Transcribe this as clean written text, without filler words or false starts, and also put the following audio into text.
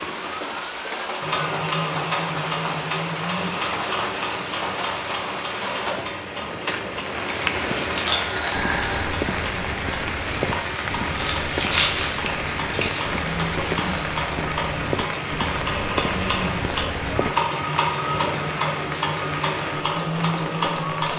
(no speech)